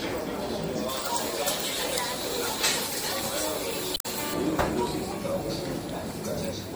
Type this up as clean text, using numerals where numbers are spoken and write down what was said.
(no speech)